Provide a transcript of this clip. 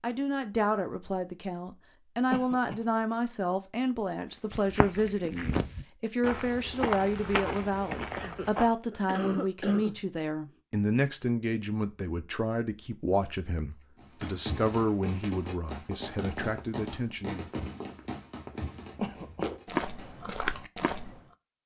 "I do not doubt it," replied the Count, "and I will not deny myself and Blanche the pleasure of visiting you, if your affairs should allow you to be at La Vallée, about the time when we can meet you there." In the next engagement they would try to keep watch of him, to discover when he would run. This had attracted attention.